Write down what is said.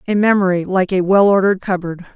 a memory like a well-ordered cupboard.